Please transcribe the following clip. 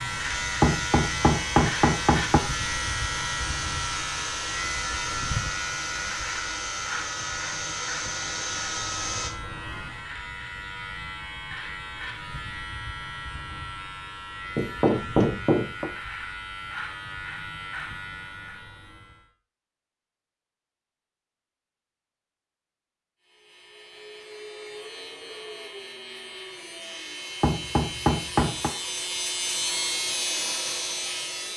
(no speech)